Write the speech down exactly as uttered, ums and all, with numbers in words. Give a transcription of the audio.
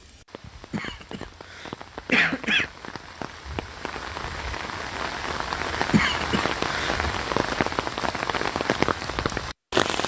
(no speech)